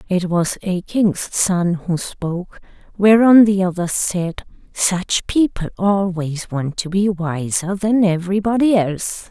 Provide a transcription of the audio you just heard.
It was a king's son who spoke, whereon the others said, "Such people always want to be wiser than everybody else."